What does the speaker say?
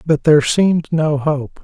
but there seemed no hope.